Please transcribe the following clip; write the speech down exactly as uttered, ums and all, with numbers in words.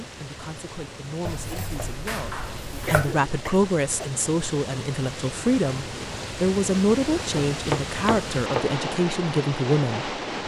and the consequent enormous increase in wealth, and the rapid progress in social and intellectual freedom, there was a notable change in the character of the education given to women.